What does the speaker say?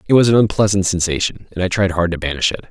It was an unpleasant sensation, and I tried hard to banish it.